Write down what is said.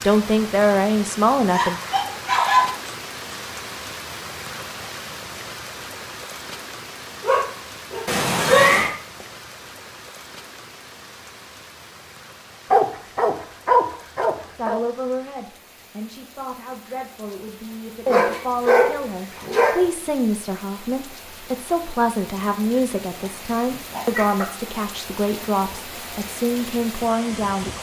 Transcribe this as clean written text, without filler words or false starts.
don't think there are any small enough. Fell over her head, and she thought how dreadful it would be if it were to fall and kill her. Please sing, Mr. Hoffman. It's so pleasant to have music at this time. The garments to catch the great drops that soon came pouring down to